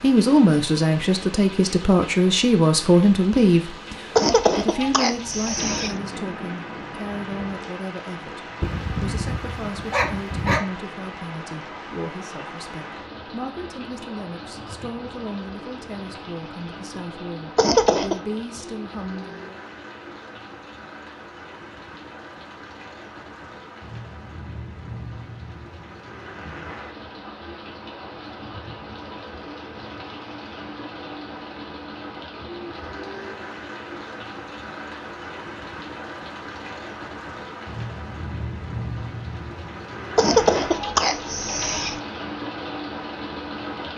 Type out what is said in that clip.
He was almost as anxious to take his departure as she was for him to leave, but a few minutes light and careless talking, carried on at whatever effort, was a sacrifice which he owed to his mortified vanity or his self-respect. Margaret and Mr. Lennox strolled along the little terraced walk under the south wall, where the bees still hummed.